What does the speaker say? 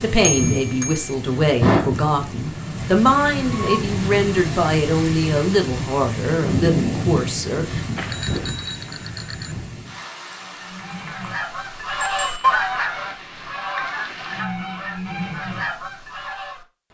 The pain may be whistled away and forgotten. The mind may be rendered by it only a little harder, a little coarser.